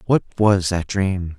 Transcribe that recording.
What was that dream?